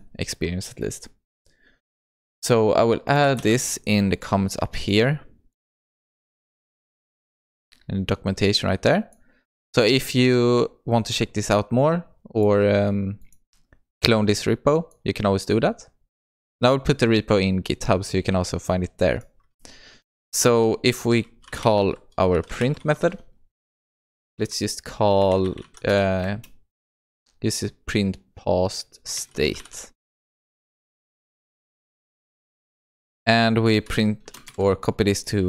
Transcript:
experience at least. So I will add this in the comments up here, in the documentation right there. So if you want to check this out more or clone this repo, you can always do that. And I will put the repo in GitHub so you can also find it there. So if we call our print method, let's just call this is print past state. And we print or copy this to